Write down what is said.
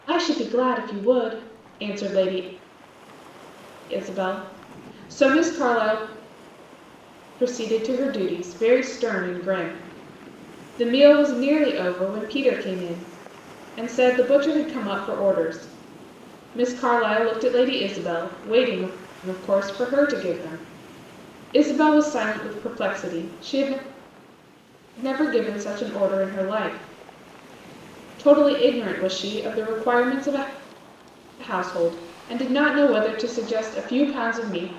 "I should be glad if you would," answered Lady Isabel. So Miss Carlyle proceeded to her duties, very stern and grim. The meal was nearly over when Peter came in, and said the butcher had come up for orders. Miss Carlyle looked at Lady Isabel, waiting, of course, for her to give them. Isabel was silent with perplexity. She had never given such an order in her life. Totally ignorant was she of the requirements of a household, and did not know whether to suggest a few pounds of meat